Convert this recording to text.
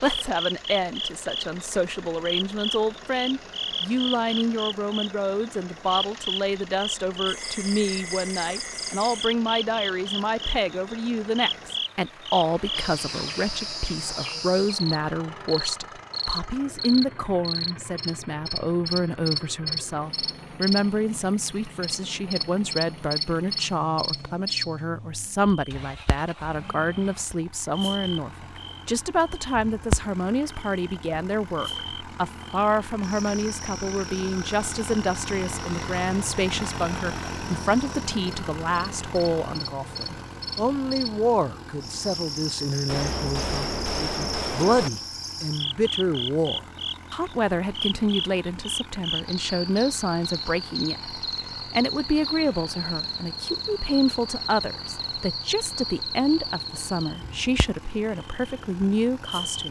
Let's have an end to such unsociable arrangements, old friend. You lining your Roman roads and the bottle to lay the dust over to me one night, and I'll bring my diaries and my peg over to you the next. And all because of a wretched piece of rose madder worsted. "Poppies in the corn," said Miss Mapp over and over to herself, remembering some sweet verses she had once read by Bernard Shaw or Clement Shorter or somebody like that about a garden of sleep somewhere in Norfolk. Just about the time that this harmonious party began their work, a far from harmonious couple were being just as industrious in the grand, spacious bunker in front of the tee to the last hole on the golf ring. Only war could settle this international competition. Bloody and bitter war. Hot weather had continued late into September and showed no signs of breaking yet, and it would be agreeable to her and acutely painful to others that just at the end of the summer she should appear in a perfectly new costume